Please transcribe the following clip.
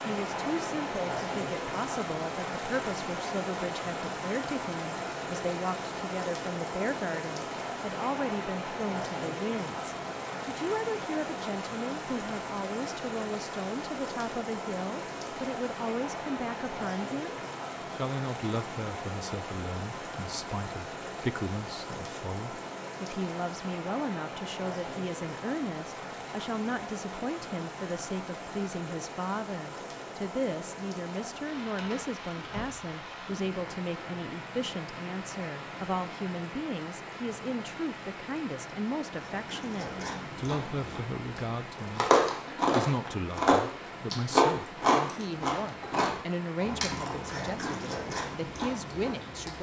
It was too simple to think it possible that the purpose which Silverbridge had declared to him as they walked together from the Bear Garden had already been thrown to the winds. Did you ever hear of a gentleman who had always to roll a stone to the top of a hill, but it would always come back upon him? Shall he not love her for herself alone, in spite of fickleness or folly? If he loves me well enough to show that he is in earnest, I shall not disappoint him for the sake of pleasing his father. To this, neither Mr. nor Mrs. Boncassen was able to make any efficient answer. Of all human beings, he is in truth the kindest and most affectionate. To love her for her regard to me is not to love her, but myself. And he had won, and an arrangement had been suggested to him that his winning should go